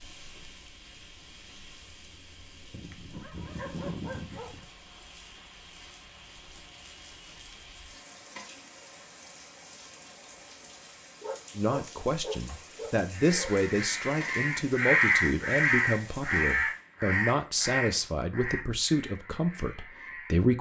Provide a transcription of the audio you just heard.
Not question that this way they strike into the multitude and become popular. They are not satisfied with the pursuit of comfort. They